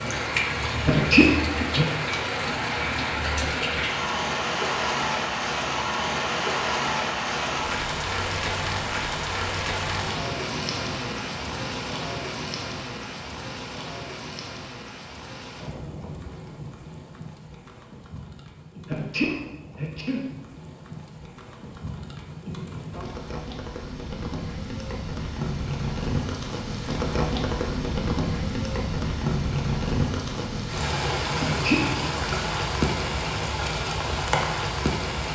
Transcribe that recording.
(no speech)